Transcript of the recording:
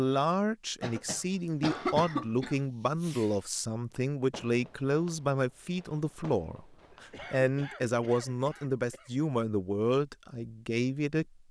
large and exceedingly odd-looking bundle of something which lay close by my feet on the floor, and as I was not in the best humor in the world, I gave it a